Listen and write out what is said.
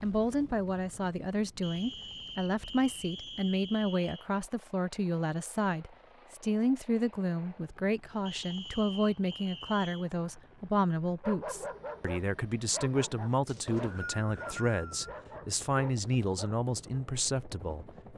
Emboldened by what I saw the others doing, I left my seat and made my way across the floor to Yoletta's side, stealing through the gloom with great caution to avoid making a clatter with those abominable boots. There could be distinguished a multitude of metallic threads, as fine as needles and almost imperceptible,